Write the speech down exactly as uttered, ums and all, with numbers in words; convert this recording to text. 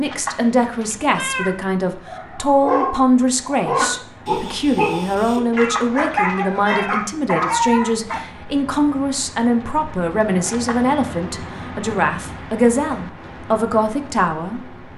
mixed and decorous guests with a kind of tall, ponderous grace, peculiar in her own, and which awakened in the mind of intimidated strangers incongruous and improper reminiscences of an elephant, a giraffe, a gazelle, of a Gothic tower,